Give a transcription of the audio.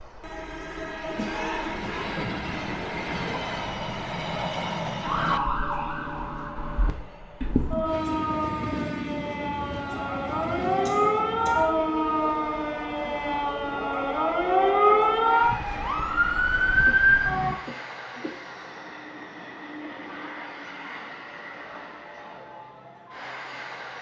(no speech)